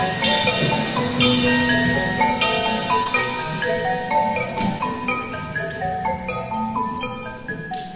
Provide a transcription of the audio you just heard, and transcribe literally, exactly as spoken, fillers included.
(no speech)